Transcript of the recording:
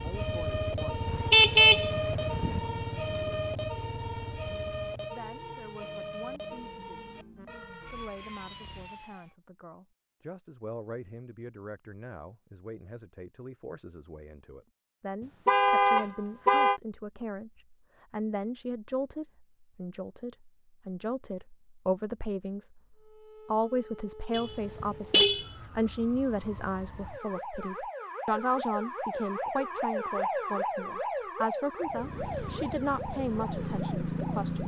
Then there was but one thing to do, to lay the matter before the parents of the girl. Just as well write him to be a director now as wait and hesitate till he forces his way into it. Then that she had been helped into a carriage, and then she had jolted and jolted and jolted over the pavings, always with his pale face opposite, and she knew that his eyes were full of pity. Jean Valjean became quite tranquil once more. As for Cosette, she did not pay much attention to the question.